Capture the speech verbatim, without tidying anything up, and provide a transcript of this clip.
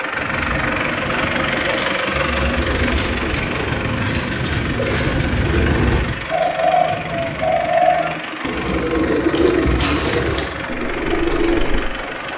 (no speech)